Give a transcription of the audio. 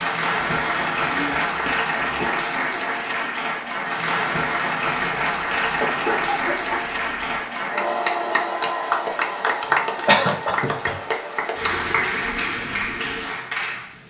(no speech)